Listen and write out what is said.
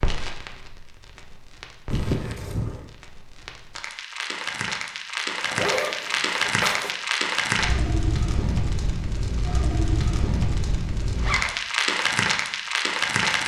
(no speech)